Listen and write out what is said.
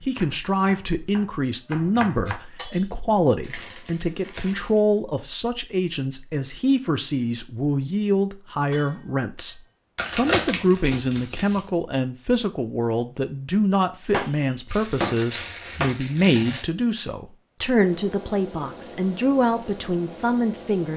he can strive to increase the number and quality and to get control of such agents as he foresees will yield higher rents. Some of the groupings in the chemical and physical world that do not fit man's purposes may be made to do so. Turned to the plate box and drew out between thumb and finger